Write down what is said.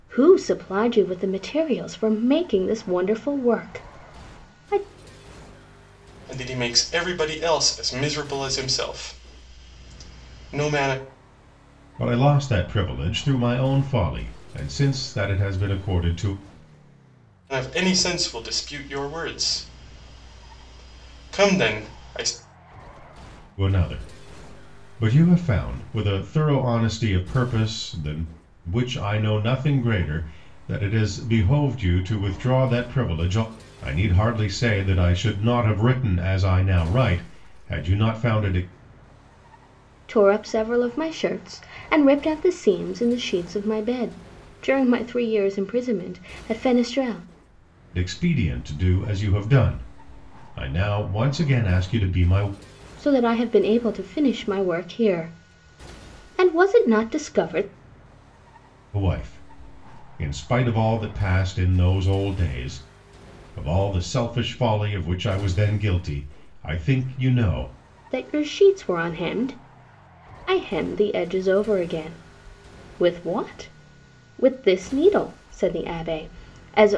Who supplied you with the materials for making this wonderful work? And that he makes everybody else as miserable as himself. No man... But I lost that privilege through my own folly, and since that it has been accorded to... And if any sense will dispute your words. Come then, to another. But you have found, with a thorough honesty of purpose, than which I know nothing greater, that it has behoved you to withdraw that privilege. I need hardly say that I should not have written as I now write, had you not found it... Tore up several of my shirts, and ripped out the seams in the sheets of my bed, during my 3 years' imprisonment at Fenestrelle. Expedient to do as you have done. I now once again ask you to be my... So that I have been able to finish my work here. And was it not discovered... A wife, in spite of all that passed in those old days, of all the selfish folly of which I was then guilty, I think you know... That your sheets were unhemmed? I hemmed the edges over again. With what? With this needle, said the Abbé, as